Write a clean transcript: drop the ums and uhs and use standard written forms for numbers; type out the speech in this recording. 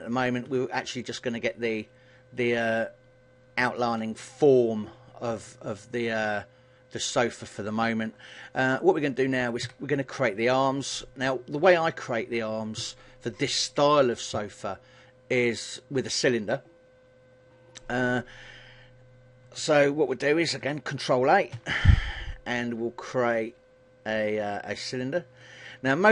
At the moment we're actually just going to get the outlining form of the sofa for the moment. What we're going to do now is we're going to create the arms. Now the way I create the arms for this style of sofa is with a cylinder. So what we'll do is, again, Control A, and we'll create a cylinder. Now